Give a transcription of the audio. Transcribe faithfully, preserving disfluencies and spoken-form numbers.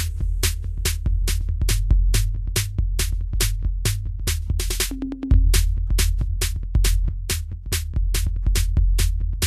(no speech)